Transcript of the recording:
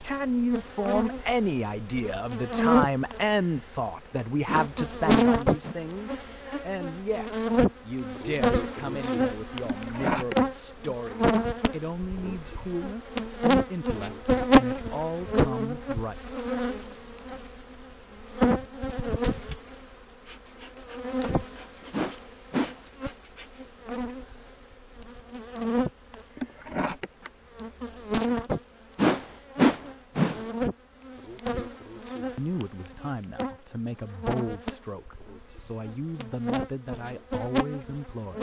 Can you form any idea of the time and thought that we have to spend on these things? And yet, you dare come in here with your miserable stories. It only needs coolness and intellect, and it all comes right. I knew it was time now to make a bold stroke, so I used the method that I always employ.